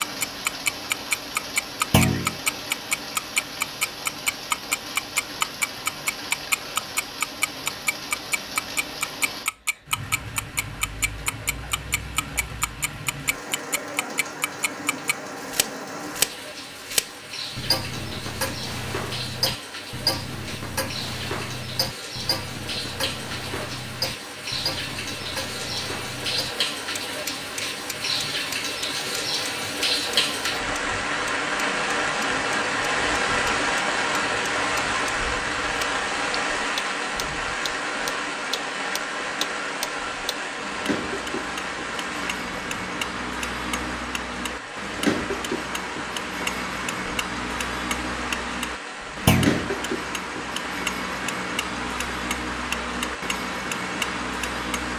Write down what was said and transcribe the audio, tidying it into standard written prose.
(no speech)